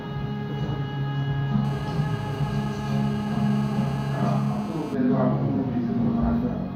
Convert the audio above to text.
(no speech)